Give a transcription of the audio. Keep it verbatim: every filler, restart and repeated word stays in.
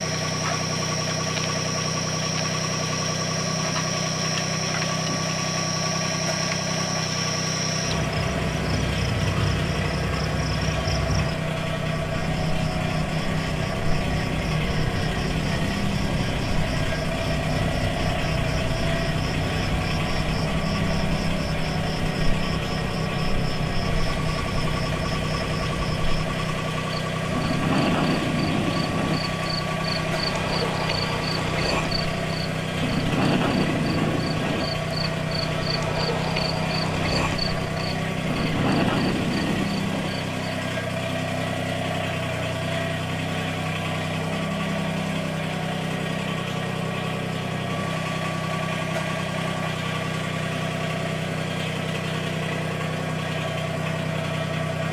(no speech)